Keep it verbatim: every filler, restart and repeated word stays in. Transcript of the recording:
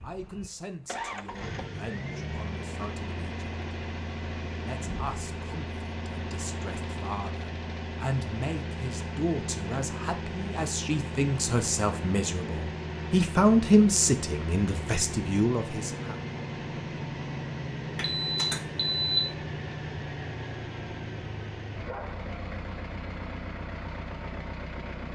I consent to your revenge upon the Sultan of Egypt. Let us comfort a distressed father, and make his daughter as happy as she thinks herself miserable. He found him sitting in the vestibule of his house.